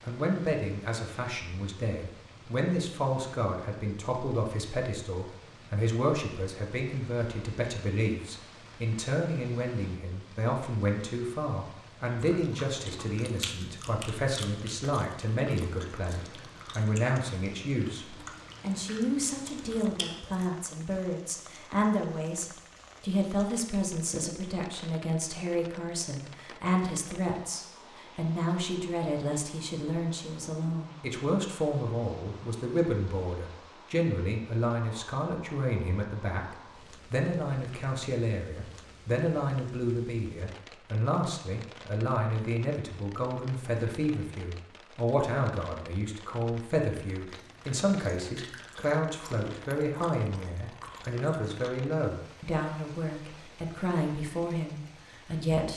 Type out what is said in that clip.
And when bedding as a fashion was dead, when this false god had been toppled off his pedestal, and his worshippers had been converted to better beliefs, in turning and rending him they often went too far, and did injustice to the innocent by professing a dislike to many a good plant, and renouncing its use. And she knew such a deal about plants and birds, and their ways. She had felt his presence as a protection against Harry Carson and his threats, and now she dreaded lest he should learn she was alone. Its worst form of all was the ribbon border, generally a line of scarlet geranium at the back, then a line of calceolaria, then a line of blue lobelia, and lastly a line of the inevitable golden feather feverfew, or what our gardener used to call featherfew. In some cases, clouds float very high in the air, and in others very low, down her work and crying before him, and yet